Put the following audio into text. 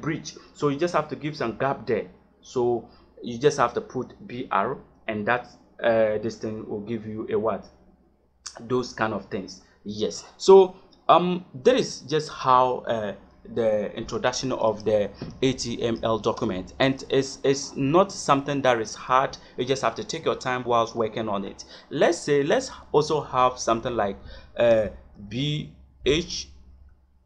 bridge. So you just have to give some gap there. So you just have to put BR, and that this thing will give you a what? Those kind of things. Yes. So that is just how the introduction of the HTML document, and it's not something that is hard. You just have to take your time whilst working on it. Let's also have something like BH